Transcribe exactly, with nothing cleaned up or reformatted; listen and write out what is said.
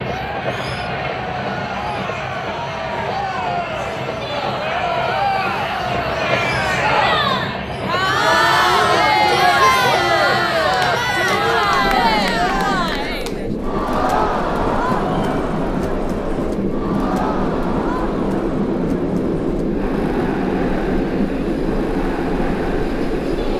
(no speech)